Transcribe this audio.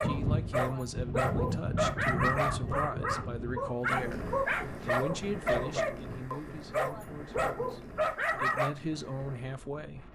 He, like him, was evidently touched, to her own surprise, by the recalled air, and when she had finished, and he moved his hand towards hers, it met his own halfway.